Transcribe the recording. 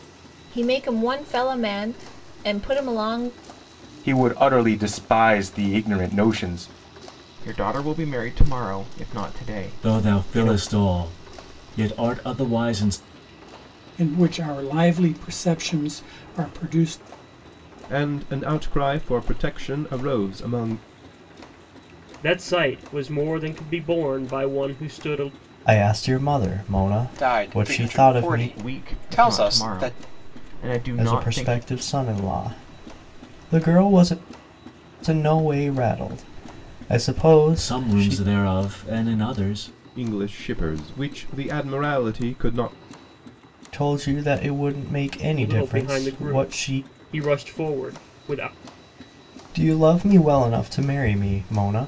He make him one fellow man, and put him along. He would utterly despise the ignorant notions. Your daughter will be married tomorrow, if not today. Though thou fillest all, yet art otherwise in which our lively perceptions are produced. And an outcry for protection arose among. That sight was more than could be borne by one who stood. I asked your mother, Mona, what she thought of me. Week tells us tomorrow. That and I do as not a prospective son-in-law. The girl was in no way rattled. I suppose some rooms thereof, and in others English shippers, which the Admiralty could not. Told you that it wouldn't make any difference what she. He rushed forward without. Do you love me well enough to marry me, Mona?